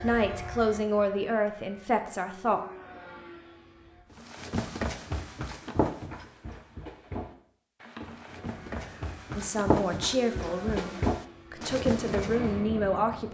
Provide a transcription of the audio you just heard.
Night closing o'er the earth infects our thought. In some more cheerful room. Took him to the room Nemo occupied.